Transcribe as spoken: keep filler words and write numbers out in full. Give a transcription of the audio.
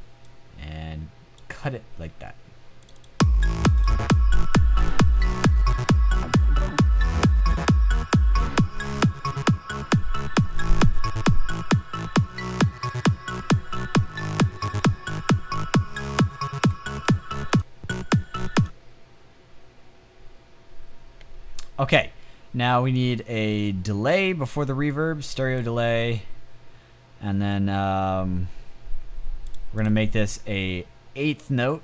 and cut it like that. Okay, now we need a delay before the reverb, stereo delay, and then um, we're gonna make this a eighth note